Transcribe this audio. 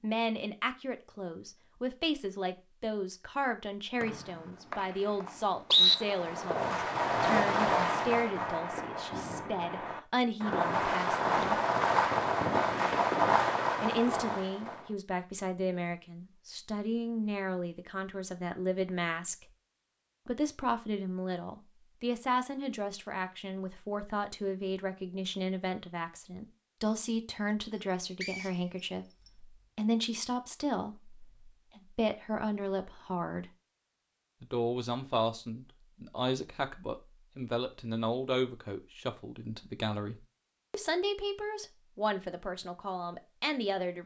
Men in accurate clothes, with faces like those carved on cherry stones by the old salts in sailors' homes, turned and stared at Dulcie as she sped, unheeding, past them. And instantly he was back beside the American, studying narrowly the contours of that livid mask. But this profited him little. The assassin had dressed for action with forethought to evade recognition in event of accident. Dulcie turned to the dresser to get her handkerchief, and then she stopped still and bit her underlip hard. The door was unfastened, and Isaac Hakkabut, enveloped in an old overcoat, shuffled into the gallery. Sunday papers? One for the personal column, and the other to